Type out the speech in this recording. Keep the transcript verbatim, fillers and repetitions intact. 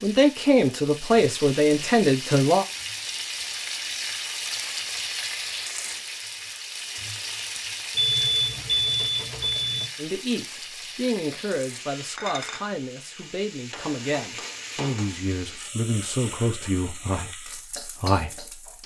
When they came to the place where they intended to lodge, and to eat, being encouraged by the squaw's kindness, who bade me come again. All these years, living so close to you, I, I,